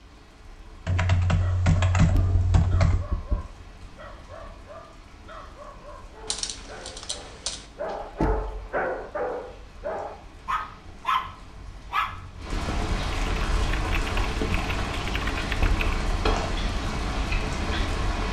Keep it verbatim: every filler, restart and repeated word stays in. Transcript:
(no speech)